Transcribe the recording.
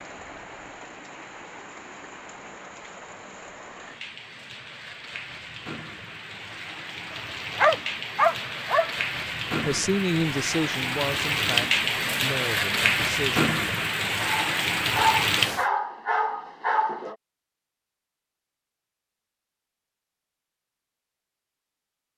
Her seeming indecision was, in fact, more than indecision.